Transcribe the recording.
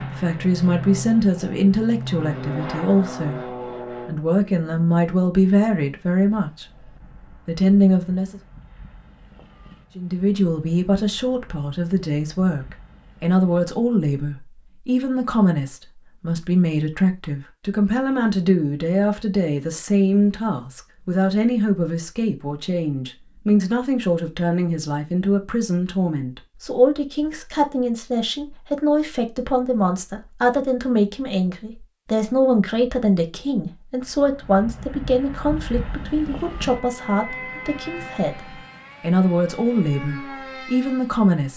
Factories might be centers of intellectual activity also, and work in them might well be varied very much. The tending of the necessary individual be but a short part of the day's work. In other words, all labor, even the commonest, must be made attractive. To compel a man to do day after day the same task without any hope of escape or change means nothing short of turning his life into a prison torment. So all the king's cutting and slashing had no effect upon the monster, other than to make him angry. There is no one greater than the king, and so at once there began a conflict between the woodchopper's heart and the king's head. In other words, all labor, even the commonest,